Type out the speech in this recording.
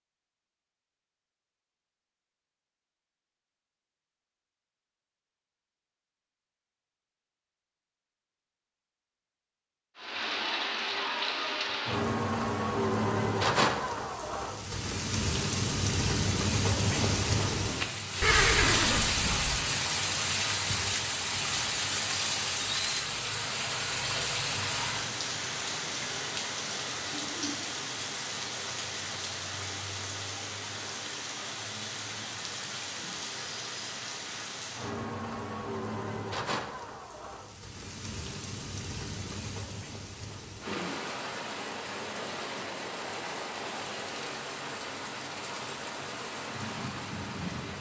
(no speech)